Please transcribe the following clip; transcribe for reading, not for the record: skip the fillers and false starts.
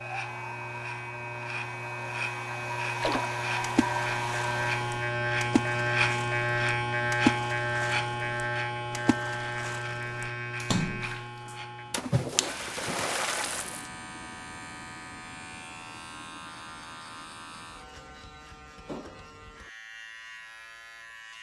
(no speech)